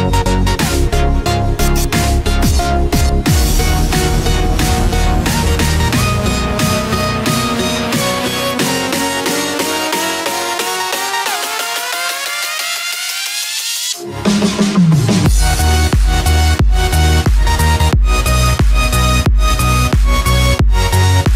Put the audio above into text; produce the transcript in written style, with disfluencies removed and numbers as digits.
(no speech)